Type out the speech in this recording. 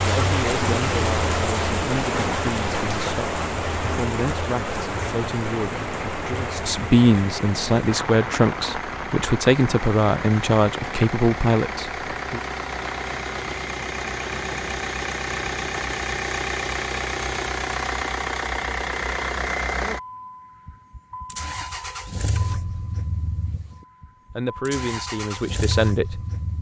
Looking at one glass was an indicate trees being stopped, formed dense rafts of floating wood, with joists, beams and slightly squared trunks, which were taken to Pará in charge of capable pilots. And the Peruvian steamers which descend it.